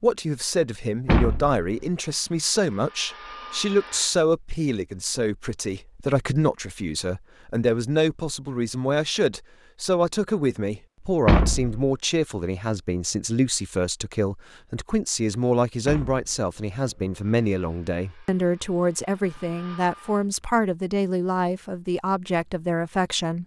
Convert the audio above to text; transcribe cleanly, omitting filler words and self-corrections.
What you have said of him in your diary interests me so much. She looked so appealing and so pretty that I could not refuse her, and there was no possible reason why I should, so I took her with me. Poor Art seemed more cheerful than he has been since Lucy first took ill, and Quincy is more like his own bright self than he has been for many a long day. Tender towards everything that forms part of the daily life of the object of their affection.